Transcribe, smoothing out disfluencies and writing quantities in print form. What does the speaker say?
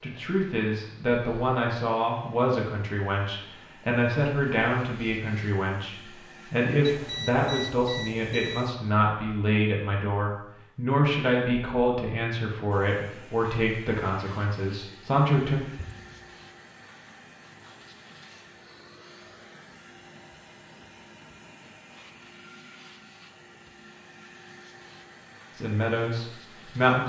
The truth is that the one I saw was a country wench, and I set her down to be a country wench; and if that was Dulcinea it must not be laid at my door, nor should I be called to answer for it or take the consequences." Sancho took and meadows, mountains